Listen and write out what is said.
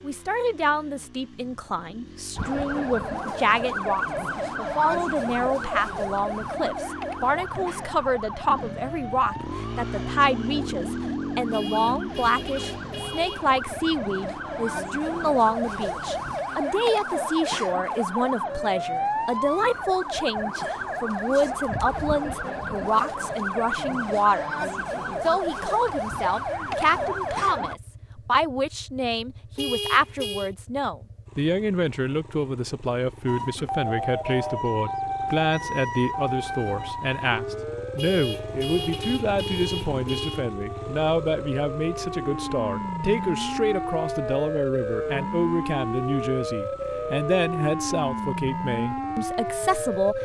We started down the steep incline, strewn with jagged rocks, but followed a narrow path along the cliffs. Barnacles cover the top of every rock that the tide reaches, and the long, blackish, snake-like seaweed is strewn along the beach. A day at the seashore is one of pleasure, a delightful change from woods and uplands to rocks and rushing waters. So he called himself Captain Thomas, by which name he was afterwards known. The young inventor looked over the supply of food Mr. Fenwick had placed aboard, glanced at the other stores, and asked, "No, it would be too bad to disappoint Mr. Fenwick, now that we have made such a good start. Take her straight across the Delaware River and over Camden, New Jersey, and then head south for Cape May." Accessible